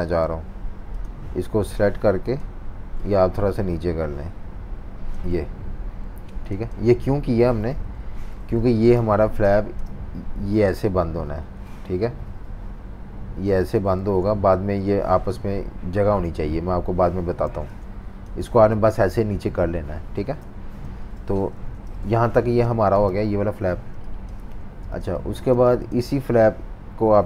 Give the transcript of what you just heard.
जा रहा हूँ। इसको सेलेक्ट करके ये आप थोड़ा सा नीचे कर लें, ये ठीक है। ये क्यों किया हमने, क्योंकि ये हमारा फ्लैप ये ऐसे बंद होना है, ठीक है। ये ऐसे बंद होगा, बाद में ये आपस में जगह होनी चाहिए, मैं आपको बाद में बताता हूँ। इसको आपने बस ऐसे नीचे कर लेना है, ठीक है। तो यहाँ तक ये हमारा हो गया ये वाला फ्लैप। अच्छा, उसके बाद इसी फ्लैप को आप